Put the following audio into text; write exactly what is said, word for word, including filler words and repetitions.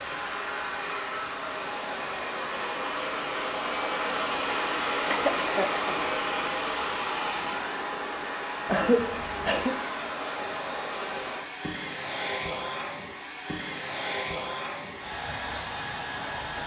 (no speech)